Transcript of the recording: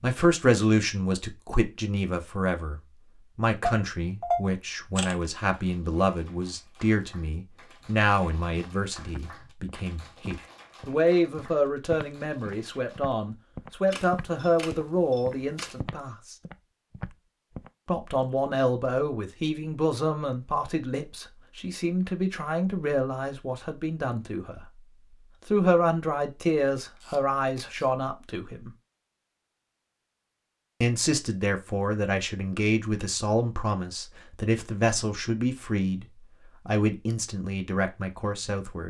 My first resolution was to quit Geneva forever. My country, which, when I was happy and beloved, was dear to me, now in my adversity became hateful. The wave of her returning memory swept on, swept up to her with a roar the instant past. Propped on one elbow, with heaving bosom and parted lips, she seemed to be trying to realize what had been done to her. Through her undried tears, her eyes shone up to him. I insisted, therefore, that I should engage with a solemn promise that if the vessel should be freed, I would instantly direct my course southward.